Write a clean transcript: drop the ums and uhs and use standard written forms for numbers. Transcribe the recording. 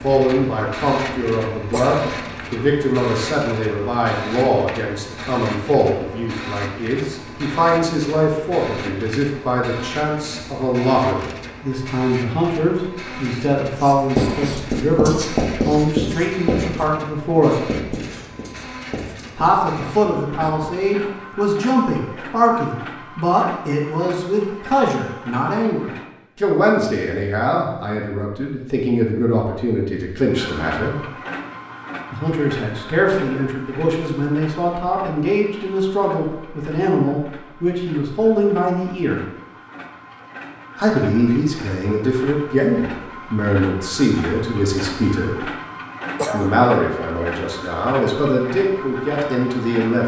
Fallen by prompture of the blood, the victim of a suddenly revived law against the common fault of youth like his, he finds his life forfeited as if by the chance of a lottery. This time the hunters, instead of following the course of the river, plunged straight into the heart of the forest. Pop, at the foot of the palisade, was jumping, barking, but it was with pleasure, not anger. Till Wednesday, anyhow, I interrupted, thinking it a good opportunity to clinch the matter. The hunters had scarcely entered the bushes when they saw Top engaged in a struggle with an animal which he was holding by the ear. "I believe he's playing a different game," murmured Celia to Mrs. Peter. "The Mallory family just now is but a dip will get into the 11th.